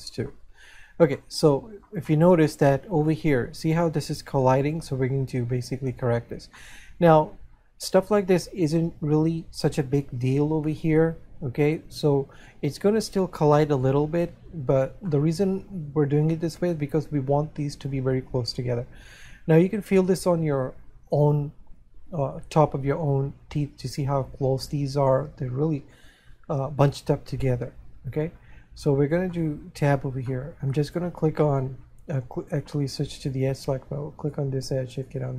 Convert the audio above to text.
2. Okay, so if you notice that over here, see how this is colliding? So we're going to basically correct this. Now, stuff like this isn't really such a big deal over here. Okay, so it's going to still collide a little bit, but the reason we're doing it this way is because we want these to be very close together. Now you can feel this on your own top of your own teeth to see how close these are. They're really bunched up together. Okay, so we're going to do tab over here. I'm just going to click on actually switch to the edge select mode. Click on this edge, hit it on